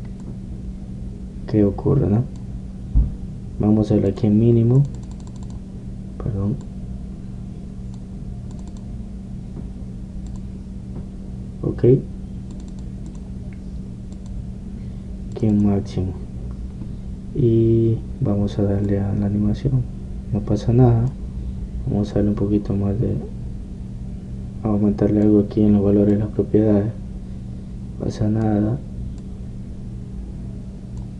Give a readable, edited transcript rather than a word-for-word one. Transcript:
¿Qué ocurre, no? Vamos a ver aquí en mínimo. Perdón. Ok. Aquí en máximo. Y vamos a darle a la animación. No pasa nada. Vamos a darle un poquito más de... a aumentarle algo aquí en los valores de las propiedades. No pasa nada.